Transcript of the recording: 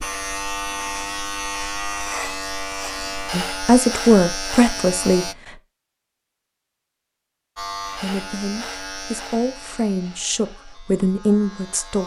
as it were, breathlessly. And again his whole frame shook with an inward storm.